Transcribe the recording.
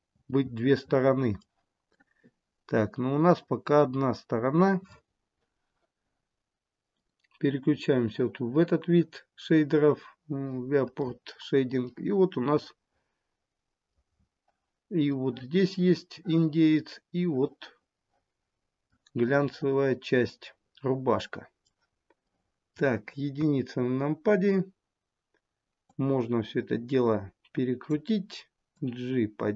быть две стороны. Так, ну у нас пока одна сторона. Переключаемся вот в этот вид шейдеров, Viewport Shading. И вот у нас, и вот здесь есть индеец, и вот глянцевая часть, рубашка. Так, единица на нампаде. Можно все это дело перекрутить. G